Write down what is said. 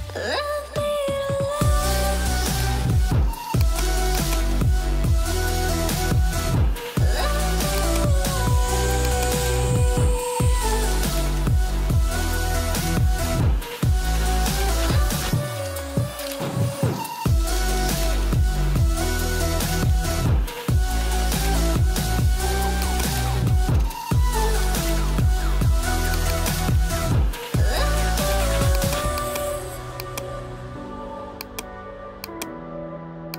(no speech)